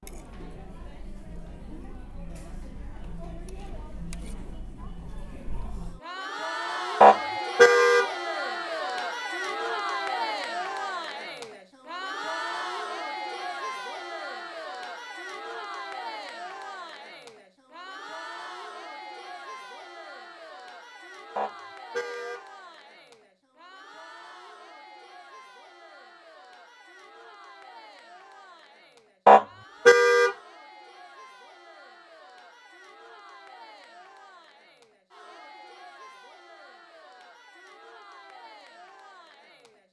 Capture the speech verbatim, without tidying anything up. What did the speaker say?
(no speech)